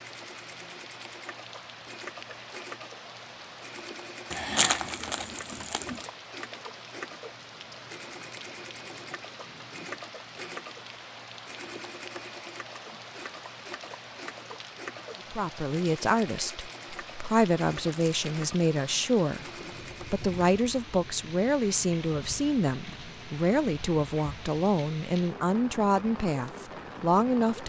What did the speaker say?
Properly its artist. Private observation has made us sure, but the writers of books rarely seem to have seen them, rarely to have walked alone in an untrodden path long enough